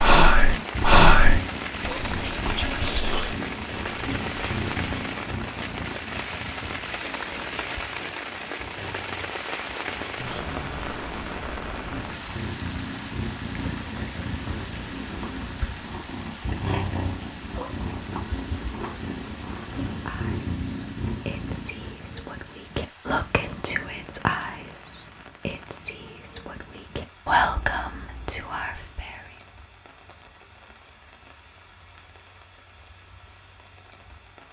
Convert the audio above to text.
It sees what we can. Look into its eyes. It sees what we can. Welcome to our fairy.